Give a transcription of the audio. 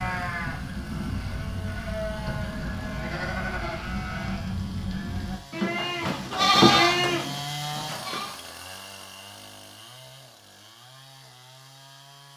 (no speech)